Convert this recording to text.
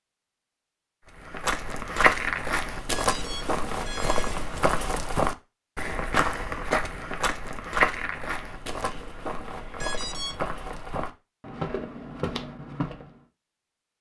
(no speech)